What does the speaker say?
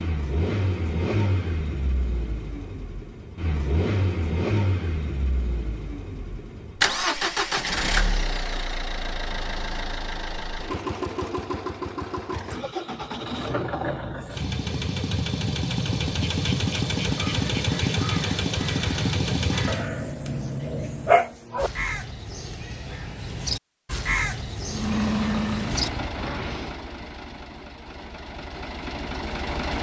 (no speech)